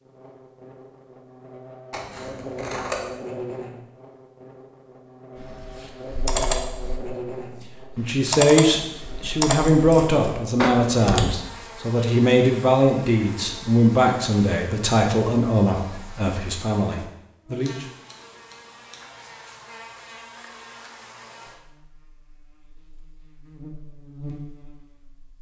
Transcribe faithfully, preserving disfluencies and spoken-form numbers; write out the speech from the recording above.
And she says she would have him brought up as a man-at-arms, so that he may do valiant deeds and win back some day the title and honour of his family. The leech.